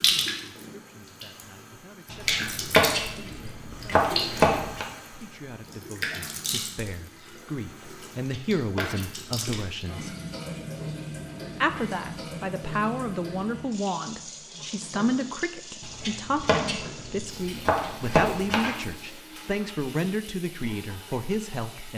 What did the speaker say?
Patriotic devotion, despair, grief, and the heroism of the Russians. After that, by the power of the wonderful wand, she summoned a cricket and taught him this greeting. Without leaving the church, thanks were rendered to the Creator for his help